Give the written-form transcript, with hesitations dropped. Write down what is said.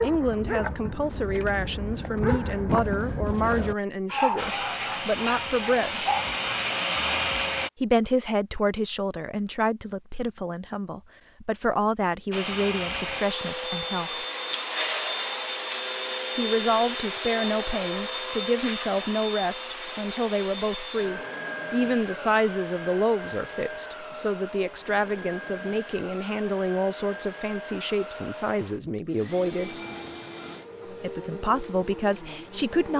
England has compulsory rations for meat and butter or margarine and sugar, but not for bread. He bent his head toward his shoulder and tried to look pitiful and humble, but for all that he was radiant with freshness and health. He resolved to spare no pains, to give himself no rest, until they were both free. Even the sizes of the loaves are fixed, so that the extravagance of making and handling all sorts of fancy shapes and sizes may be avoided. It was impossible because she could not